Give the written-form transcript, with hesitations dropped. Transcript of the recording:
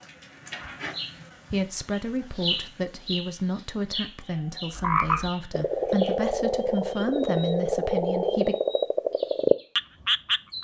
He had spread a report that he was not to attack them till some days after, and the better to confirm them in this opinion,